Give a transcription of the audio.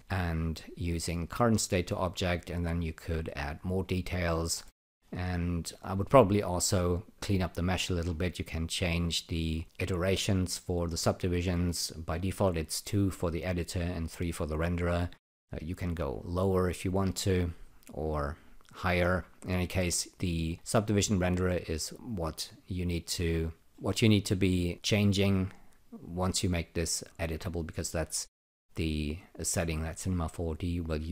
and using current state to object, and then you could add more details. And I would probably also clean up the mesh a little bit. You can change the iterations for the subdivisions. By default, it's 2 for the editor and 3 for the renderer. You can go lower if you want to, or higher. In any case, the subdivision renderer is what you need to be changing once you make this editable, because that's the setting that Cinema 4D will